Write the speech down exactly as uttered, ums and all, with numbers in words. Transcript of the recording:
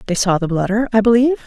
They saw the letter, I believe.